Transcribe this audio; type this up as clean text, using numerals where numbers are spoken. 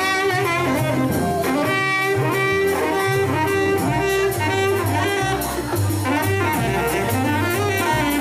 (no speech)